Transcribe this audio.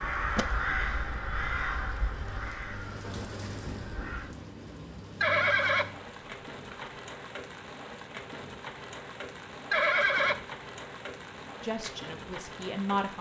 Digestion of whiskey and modifying